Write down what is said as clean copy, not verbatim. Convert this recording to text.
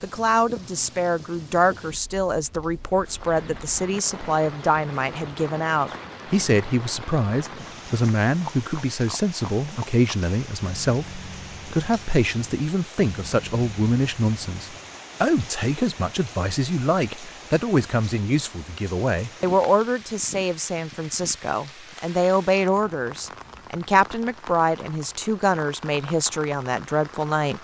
The cloud of despair grew darker still as the report spread that the city's supply of dynamite had given out. He said he was surprised that a man who could be so sensible, occasionally, as myself, could have patience to even think of such old womanish nonsense. "Oh, take as much advice as you like. That always comes in useful to give away." They were ordered to save San Francisco, and they obeyed orders, and Captain McBride and his 2 gunners made history on that dreadful night.